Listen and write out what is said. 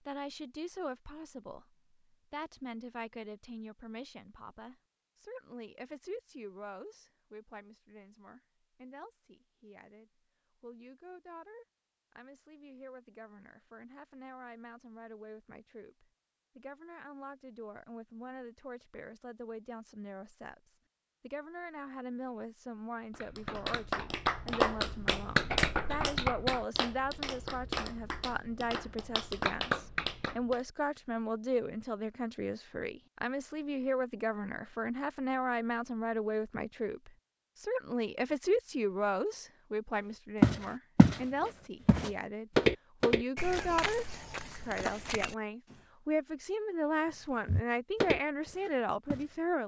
"That I should do so if possible. That meant if I could obtain your permission, papa." "Certainly, if it suits you, Rose," replied Mr. Dinsmore. "And Elsie," he added, "will you go, daughter? I must leave you here with the governor, for in half an hour I mount and ride away with my troop." The governor unlocked a door, and with one of the torch bearers led the way down some narrow steps. The governor now had a meal with some wine set before Archie, and then left him alone. That is what Wallace and thousands of Scotchmen have fought and died to protest against, and what Scotchmen will do until their country is free. "I must leave you here with the governor, for in half an hour I mount and ride away with my troop." "Certainly, if it suits you, Rose," replied Mr. Dinsmore. "And Elsie," he added, "will you go, daughter?" cried Elsie at length. "We have examined the last one, and I think I understand it all pretty thoroughly.